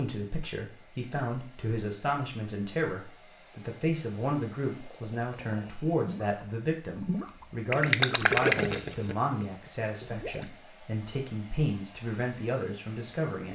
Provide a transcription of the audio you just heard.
to the picture, he found, to his astonishment and terror, that the face of one of the group was now turned towards that of the victim, regarding his revival with demoniac satisfaction, and taking pains to prevent the others from discovering it.